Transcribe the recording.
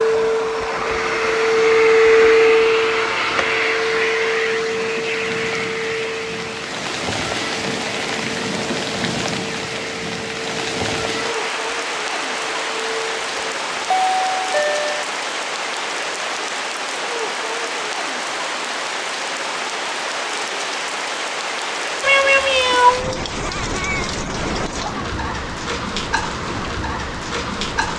(no speech)